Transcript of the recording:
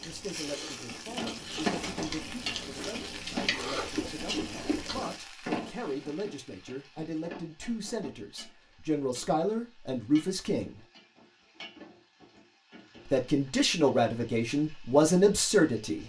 This gives electrical control because you can defeat the government. But they carried the legislature and elected 2 senators, General Schuyler and Rufus King. That conditional ratification was an absurdity.